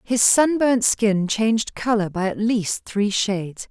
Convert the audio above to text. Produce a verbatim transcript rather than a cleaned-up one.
His sunburnt skin changed color by at least three shades.